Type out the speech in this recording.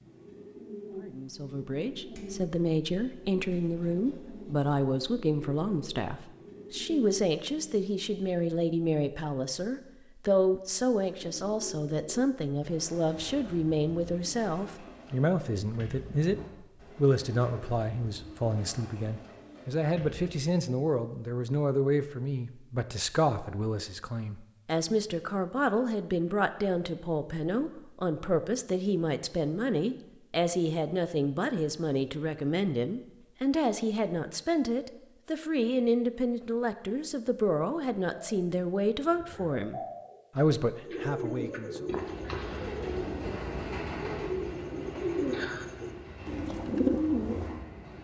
"Pardon, Silverbridge," said the Major, entering the room, "but I was looking for Longstaff." She was anxious that he should marry Lady Mary Palliser, though so anxious also that something of his love should remain with herself. "Your mouth isn't with it, is it?" Willis did not reply. He was falling asleep again. As I had but 50 cents in the world, there was no other way for me but to scoff at Willis's claim. As Mr. Carbottle had been brought down to Polpenno on purpose that he might spend money, as he had nothing but his money to recommend him, and as he had not spent it, the free and independent electors of the borough had not seen their way to vote for him. I was but half awake, and so...